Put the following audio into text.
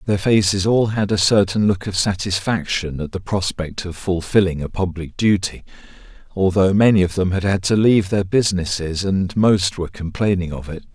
Their faces all had a certain look of satisfaction at the prospect of fulfilling a public duty, although many of them had had to leave their businesses and most were complaining of it.